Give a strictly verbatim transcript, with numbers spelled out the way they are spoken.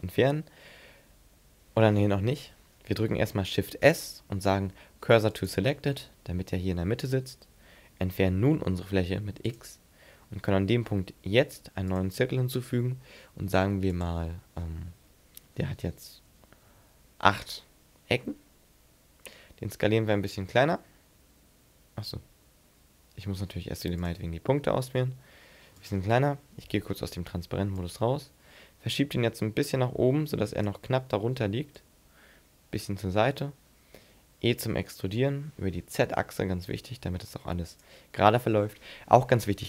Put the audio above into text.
entfernen. Oder nee, noch nicht. Wir drücken erstmal Shift S und sagen Cursor to Selected, damit er hier in der Mitte sitzt. Entfernen nun unsere Fläche mit X und können an dem Punkt jetzt einen neuen Zirkel hinzufügen und sagen wir mal, ähm, der hat jetzt acht Ecken. Den skalieren wir ein bisschen kleiner. Achso. Ich muss natürlich erst wieder meinetwegen die Punkte auswählen. Ein bisschen kleiner. Ich gehe kurz aus dem Transparent-Modus raus. Verschiebe den jetzt ein bisschen nach oben, sodass er noch knapp darunter liegt. Bisschen zur Seite. E zum Extrudieren über die Z-Achse, ganz wichtig, damit es auch alles gerade verläuft. Auch ganz wichtig,